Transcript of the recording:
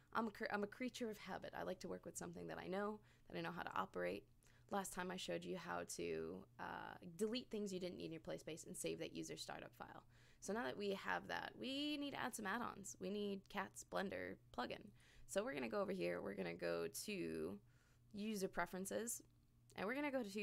I'm a creature of habit. I like to work with something that I know how to operate. Last time I showed you how to delete things you didn't need in your PlaySpace and save that user startup file. So now that we have that, we need to add some add-ons. We need Cat's Blender plugin. So we're going to go over here. We're going to go to user preferences, and we're going to go to